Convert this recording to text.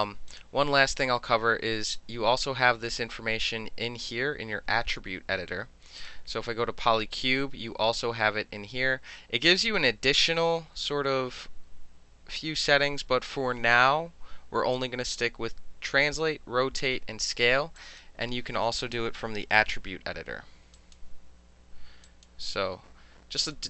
One last thing I'll cover is you also have this information in here in your attribute editor. So if I go to Polycube, you also have it in here. It gives you an additional sort of few settings, but for now we're only going to stick with translate, rotate, and scale, and you can also do it from the attribute editor. So just